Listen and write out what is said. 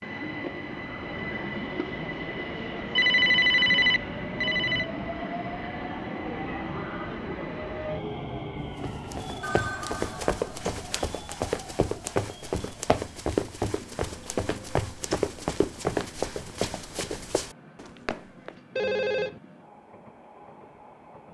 (no speech)